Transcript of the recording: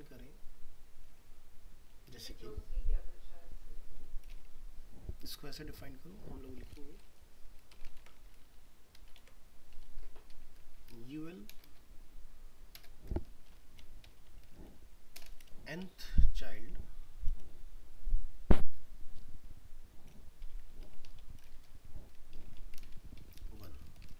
करें, जैसे कि इसको ऐसे डिफाइन करो, हम लोग लिखेंगे यूएल nth चाइल्ड